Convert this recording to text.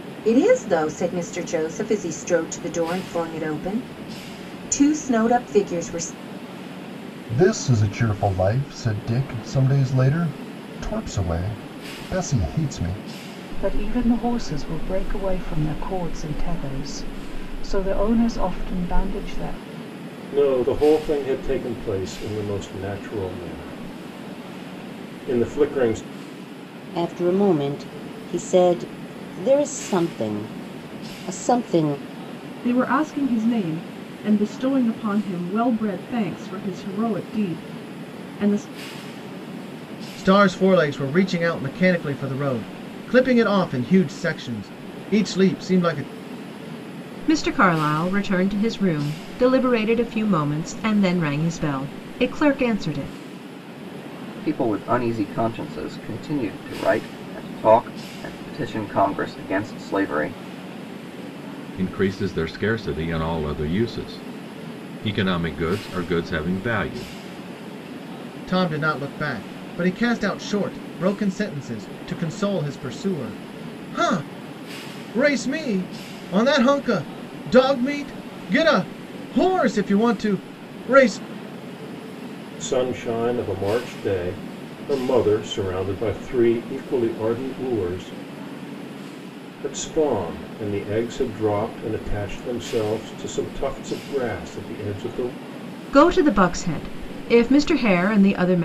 "It is, though," said Mr. Joseph, as he strode to the door and flung it open. 2 snowed-up figures were... "This is a cheerful life," said Dick some days later. "Torp's away. Bessie hates me." But even the horses will break away from their cords and tethers, so their owners often bandage them. No, the whole thing had taken place in the most natural manner. In the flickering... After a moment, he said, "There is something. A something." They were asking his name and bestowing upon him well-bred thanks for his heroic deed. And the Star's forelegs were reaching out mechanically for the road, clipping it off in huge sections. Each leap seemed like a... Mr. Carlyle returned to his room, deliberated a few moments, and then rang his bell. A clerk answered it. People with uneasy consciences continued to write and to talk and to petition Congress against slavery. Increases their scarcity and all other uses. Economic goods are goods having value. Tom did not look back, but he cast out short, broken sentences to console his pursuer. "Huh! Race me! On that hunk of dog meat? Get a horse if you want to race..." Sunshine of a March day, her mother, surrounded by 3 equally ardent wooers, had spawned, and the eggs had dropped and attached themselves to some tufts of grass at the edge of the... "Go to the Buck's Head. If Mr. Hare and the other